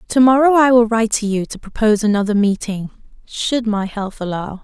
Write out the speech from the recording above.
Tomorrow I will write to you to propose another meeting, should my health allow.